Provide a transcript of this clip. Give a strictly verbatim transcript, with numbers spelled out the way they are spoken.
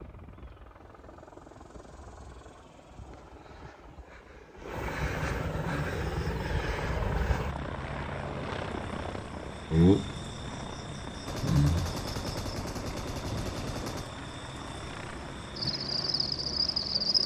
Oh.